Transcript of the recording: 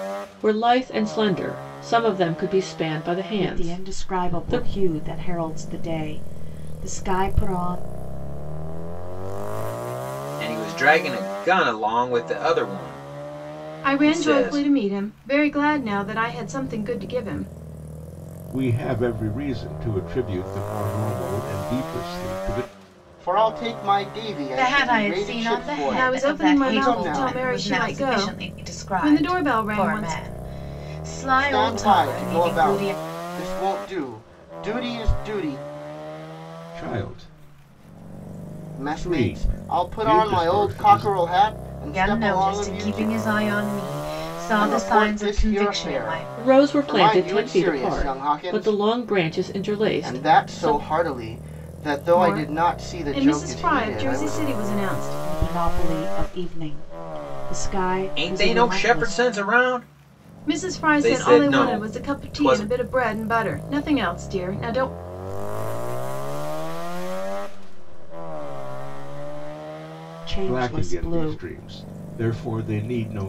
were lithe and slender. Some of them could be spanned by the hands. With the indescribable hue that heralds the day, the sky put on. And he was dragging a gun along with the other one. I ran joyfully to meet him, very glad now that I had something good to give him. We have every reason to attribute the more normal and deeper sleep to the... For I'll take my Davy. The hat I had seen on the head. I was opening my mouth to tell Mary she might go, when the doorbell rang once. Sly old Tyler to go about. This won't do. Duty is duty. Child. Messmates, I'll put on my old cockerel hat and step along with you. Keeping his eye on me, saw the signs of conviction in my... The rows were planted 10 feet apart, but the long branches interlaced. And that so heartily that though I did not see the joke Mrs. Fry of Jersey City was announced. The monopoly of evening. The sky... Ain't they no shepherd sons around? Mrs. Fry said all they wanted was a cup of tea and a bit of bread and butter. Nothing else, dear. Now don't... Changeless blue. These dreams. Therefore they need no